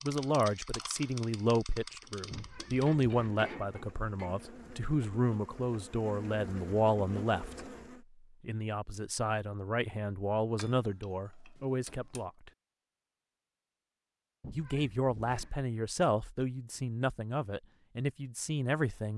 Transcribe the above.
It was a large but exceedingly low-pitched room, the only one let by the Capernaumons, to whose room a closed door led in the wall on the left. In the opposite side on the right-hand wall was another door, always kept locked. You gave your last penny yourself, though you'd seen nothing of it, and if you'd seen everything,